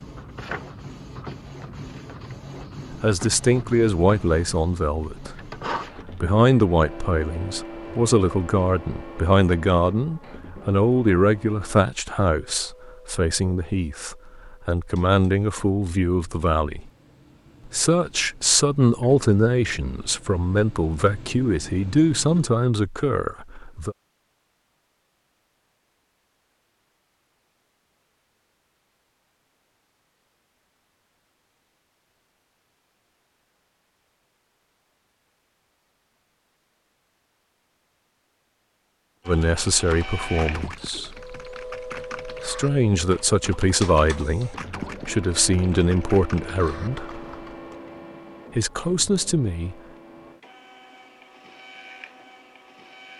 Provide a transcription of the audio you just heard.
as distinctly as white lace on velvet. Behind the white palings was a little garden. Behind the garden, an old irregular thatched house facing the heath and commanding a full view of the valley. Such sudden alternations from mental vacuity do sometimes occur. A necessary performance. Strange that such a piece of idling should have seemed an important errand. His closeness to me